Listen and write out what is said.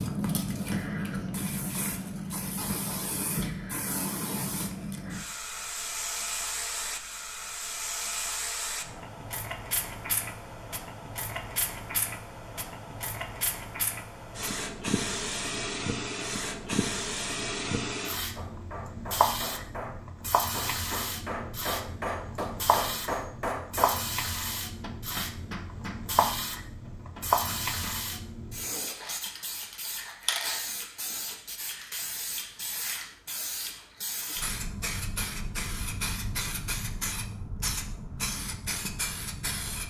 (no speech)